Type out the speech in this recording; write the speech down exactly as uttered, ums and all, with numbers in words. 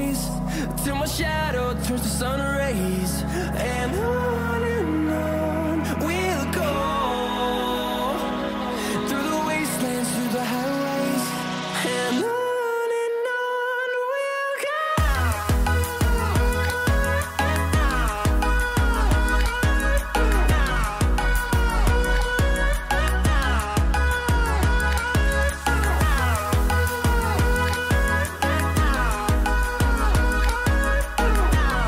till my shadow turns to sun rays, and on and on we'll go, through the wastelands, through the highways, and on.